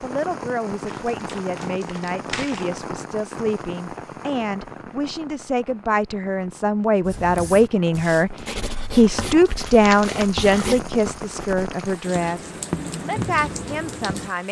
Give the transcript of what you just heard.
The little girl whose acquaintance he had made the night previous was still sleeping, and, wishing to say goodbye to her in some way without awakening her, he stooped down and gently kissed the skirt of her dress. "Let's ask him sometime.